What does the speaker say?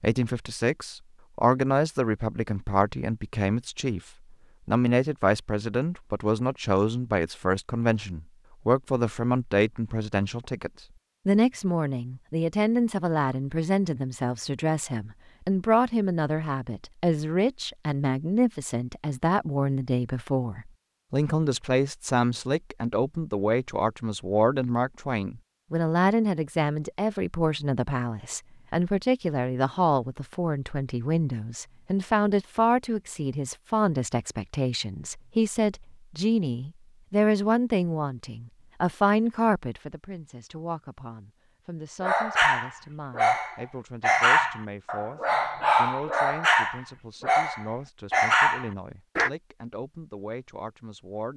1856, organized the Republican Party and became its chief. Nominated vice president, but was not chosen by its first convention. Worked for the Fremont-Dayton presidential ticket. The next morning, the attendants of Aladdin presented themselves to dress him, and brought him another habit, as rich and magnificent as that worn the day before. Lincoln displaced Sam Slick and opened the way to Artemus Ward and Mark Twain. When Aladdin had examined every portion of the palace, and particularly the hall with the 24 windows, and found it far to exceed his fondest expectations, he said, "Genie, there is one thing wanting, a fine carpet for the princess to walk upon, from the Sultan's palace to mine." April 21st to May 4th, funeral trains to principal cities north to Springfield, Illinois. Slick and opened the way to Artemus Ward